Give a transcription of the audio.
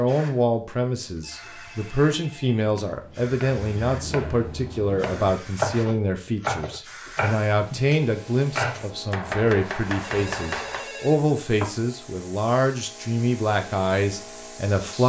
own walled premises, the Persian females are evidently not so particular about concealing their features, and I obtained a glimpse of some very pretty faces, oval faces with large dreamy black eyes and a flush